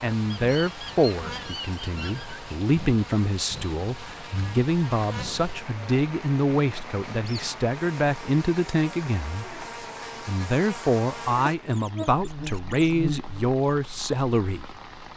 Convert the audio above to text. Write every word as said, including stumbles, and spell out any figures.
And therefore," he continued, leaping from his stool, and giving Bob such a dig in the waistcoat that he staggered back into the tank again, "and therefore I am about to raise your salary.